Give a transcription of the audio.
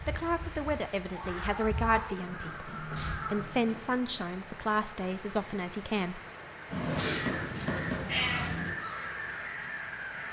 The clerk of the weather evidently has a regard for young people, and sends sunshine for class days as often as he can.